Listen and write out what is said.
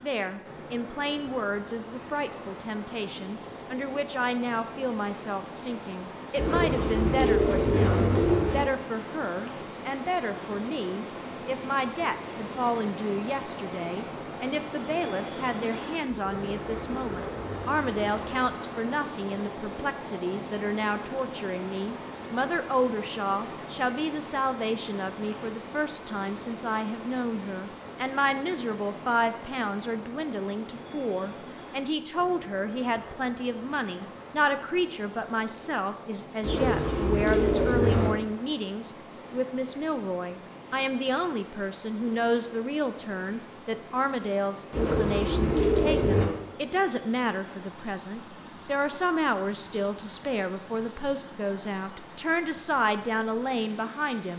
There, in plain words, is the frightful temptation under which I now feel myself sinking. It might have been better for him, better for her, and better for me, if my debt had fallen due yesterday, and if the bailiffs had their hands on me at this moment. Armadale counts for nothing in the perplexities that are now torturing me. Mother Oldershaw shall be the salvation of me for the first time since I have known her, and my miserable £5 are dwindling to 4. And he told her he had plenty of money. Not a creature but myself is as yet aware of his early morning meetings with Miss Milroy. I am the only person who knows the real turn that Armadale's inclinations have taken. It doesn't matter for the present. There are some hours still to spare before the post goes out. Turned aside down a lane behind him,